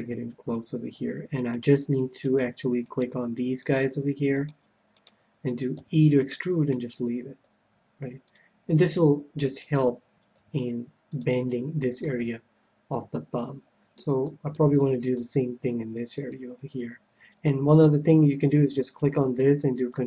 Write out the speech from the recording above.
getting close over here, and I just need to actually click on these guys over here and do E to extrude and just leave it, right? And this will just help in bending this area of the thumb. So I probably want to do the same thing in this area over here. And one other thing you can do is just click on this and do